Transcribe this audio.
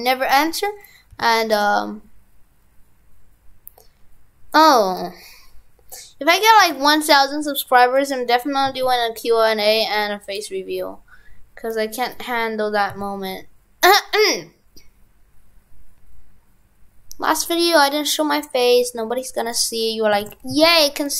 never answer. And oh, if I get like 1,000 subscribers, I'm definitely doing a Q&A and a face reveal, because I can't handle that moment. Last video I didn't show my face. Nobody's gonna see. You were like, yay, I can see